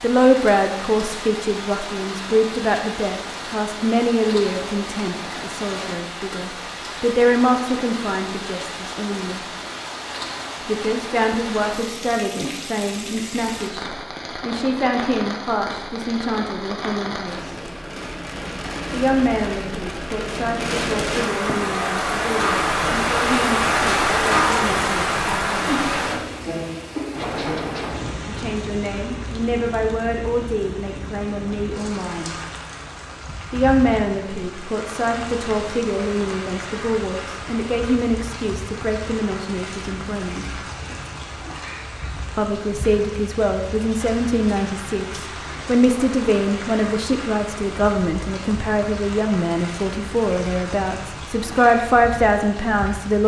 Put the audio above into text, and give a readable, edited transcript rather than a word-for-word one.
The low-browed, coarse-featured ruffians grouped about the deck cast many a leer of contempt at the solitary figure, but their remarks were confined to jesters only. Vickers found his wife extravagant, vain, and snappish, and she found him harsh, disenchanted, and commonplace. The young man on the bridge caught sight of the tall figure in the man of the building, and saw him in the change your name, and never by word or deed make claim on me or mine. The young man on the poop caught sight of the tall figure leaning against the bulwarks, and it gave him an excuse to break the monotony of his employment. Public receipt of his wealth was in 1796, when Mr. Devine, one of the shipwrights to the government and a comparatively young man of 44 or thereabouts, subscribed £5,000 to the